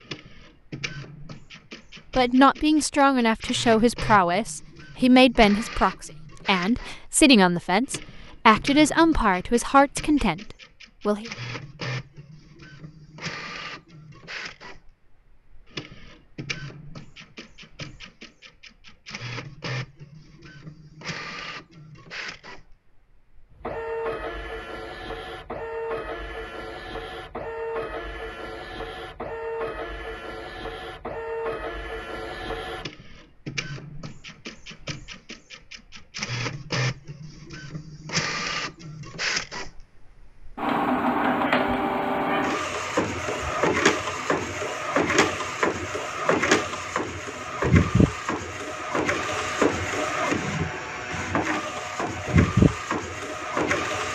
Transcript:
But not being strong enough to show his prowess, he made Ben his proxy, and, sitting on the fence, acted as umpire to his heart's content. Will he?